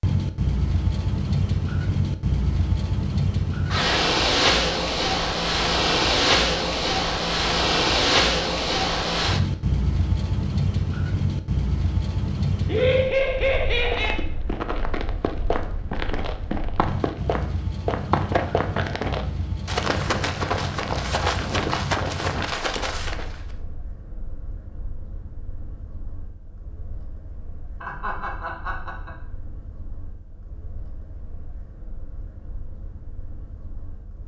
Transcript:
(no speech)